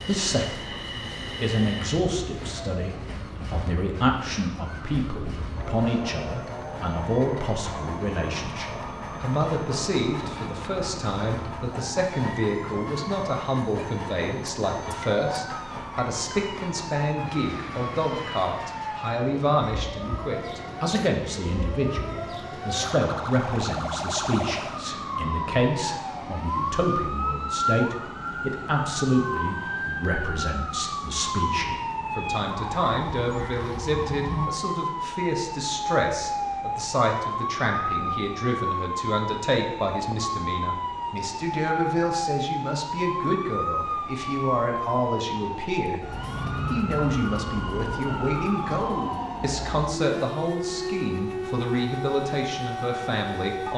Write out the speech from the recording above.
This set is an exhaustive study of the reaction of people upon each other and of all possible relationships. A mother perceived for the first time that the second vehicle was not a humble conveyance like the first, but a spick-and-span gig or dog-cart, highly varnished and equipped. As against the individual, the spoke represents the species. In the case of the utopian world state, it absolutely represents the species. From time to time, d'Urberville exhibited a sort of fierce distress at the sight of the tramping he had driven her to undertake by his misdemeanour. Mr. d'Urberville says you must be a good girl, if you are at all as you appear. He knows you must be worth your weight in gold. Disconcert the whole scheme for the rehabilitation of her family